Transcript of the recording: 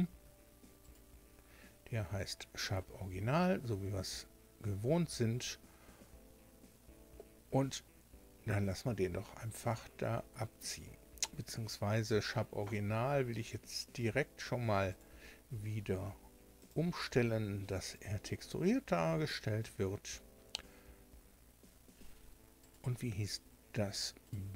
Der heißt Sharp Original, so wie wir es gewohnt sind. Und dann lassen wir den doch einfach da abziehen. Beziehungsweise Sharp Original will ich jetzt direkt schon mal wieder umstellen, dass er texturiert dargestellt wird. Und wie hieß das